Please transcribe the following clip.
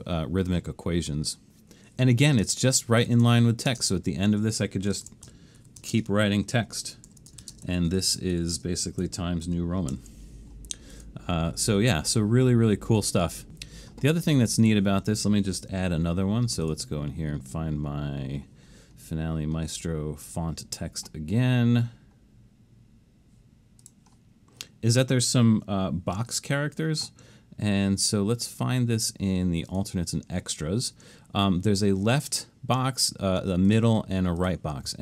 rhythmic equations. And again, it's just right in line with text. So at the end of this, I could just keep writing text. And this is basically Times New Roman. So yeah, so really, really cool stuff. The other thing that's neat about this, let me just add another one. So let's go in here and find my Finale Maestro font text again. Is that there's some box characters. And so let's find this in the alternates and extras. There's a left box, a middle, and a right box.